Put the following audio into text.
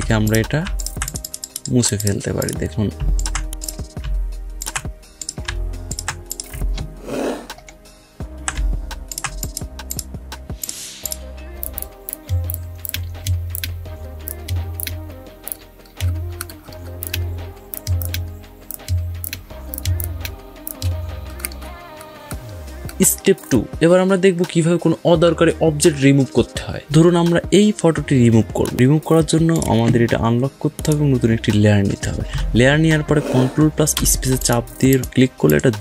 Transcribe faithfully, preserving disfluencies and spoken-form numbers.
আমরা এটা মুছে ফেলতে পারি। দেখুন স্টেপ টু, এবার আমরা দেখব কিভাবে কোনো অদরকারি অবজেক্ট রিমুভ করতে হয়। ধরুন আমরা এই ফটোটি রিমুভ করব। রিমুভ করার জন্য আমাদের এটা আনলক করতে হবে, নতুন একটি লেয়ার নিতে হবে। লেয়ার নেওয়ার পরে কন্ট্রোল প্লাস স্পেসে চাপ দিয়ে ক্লিক করলে এটা